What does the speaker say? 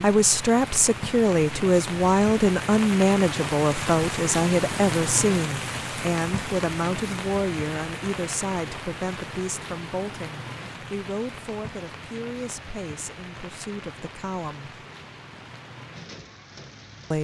I was strapped securely to as wild and unmanageable a foe as I had ever seen, and, with a mounted warrior on either side to prevent the beast from bolting, we rode forth at a furious pace in pursuit of the column.